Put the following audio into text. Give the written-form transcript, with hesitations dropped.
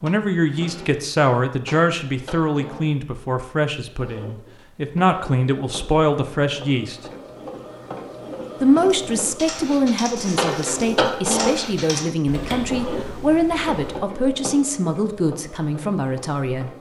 Whenever your yeast gets sour, the jar should be thoroughly cleaned before fresh is put in. If not cleaned, it will spoil the fresh yeast. The most respectable inhabitants of the state, especially those living in the country, were in the habit of purchasing smuggled goods coming from Barataria.